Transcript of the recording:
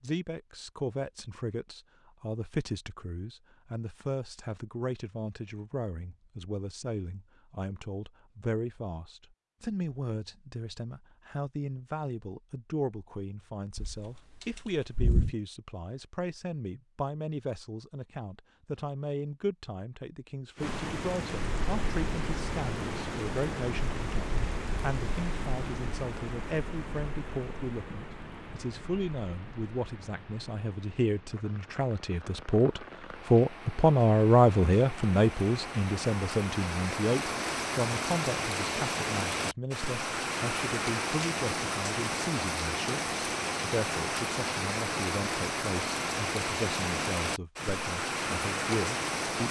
Xebecs, corvettes and frigates are the fittest to cruise, and the first have the great advantage of rowing, as well as sailing, I am told, very fast. Send me word, dearest Emma, how the invaluable, adorable Queen finds herself. If we are to be refused supplies, pray send me, by many vessels, an account, that I may in good time take the King's fleet to Gibraltar. Our treatment is scandalous for a great nation to be captain, and the King's flag is insulted at every friendly port we look at. It is fully known with what exactness I have adhered to the neutrality of this port, for, upon our arrival here from Naples in December 1798, from the conduct of his Catholic Majesty's Minister, I should have been fully justified in seizing their ship. Therefore, should such an unlucky event take place as the possessing yourselves of Regla, I hope will, the